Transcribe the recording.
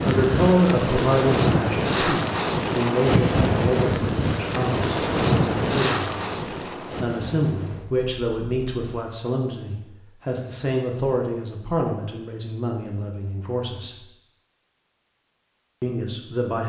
Under color of revival passion, we waited at Walden's House. An assembly, which, though it meets with flat solemnity, has the same authority as a parliament in raising money and levying forces. Genius, that by